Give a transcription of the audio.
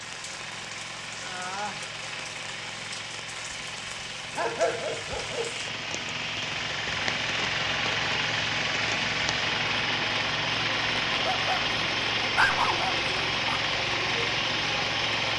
(no speech)